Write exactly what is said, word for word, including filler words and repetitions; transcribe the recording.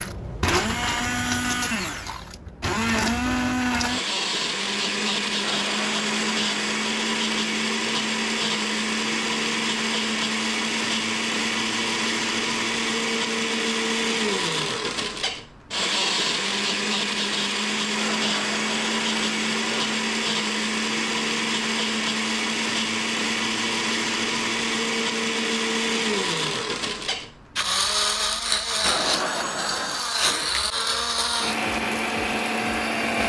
(no speech)